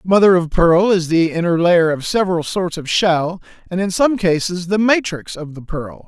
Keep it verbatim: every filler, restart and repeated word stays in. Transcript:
Mother of pearl is the inner layer of several sorts of shell, and in some cases the matrix of the pearl.